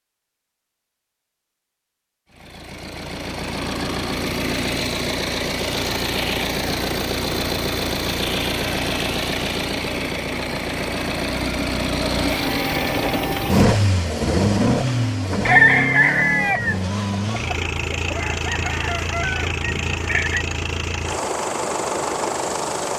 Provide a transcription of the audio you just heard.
(no speech)